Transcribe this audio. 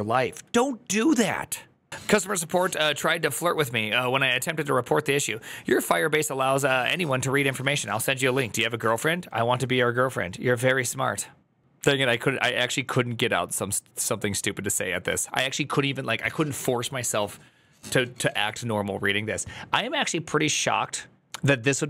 life. Don't do that. Customer support tried to flirt with me when I attempted to report the issue. Your Firebase allows anyone to read information. I'll send you a link. Do you have a girlfriend? I want to be your girlfriend. You're very smart. Dang it, I actually couldn't get out something stupid to say at this. I actually couldn't even, like, I couldn't force myself to act normal reading this. I am actually pretty shocked that this would